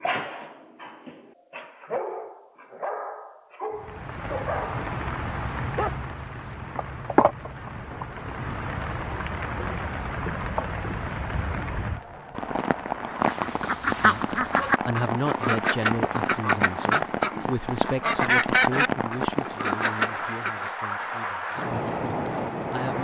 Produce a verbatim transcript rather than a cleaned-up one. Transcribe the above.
And have not had general Acton's answer with respect to what the court would wish you to do when you appear how the French leaders is going to be. I have